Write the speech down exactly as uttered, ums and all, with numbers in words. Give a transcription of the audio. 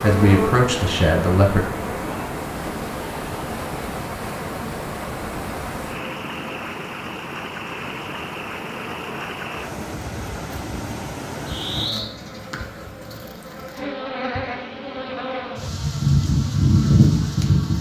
As we approach the shed, the leopard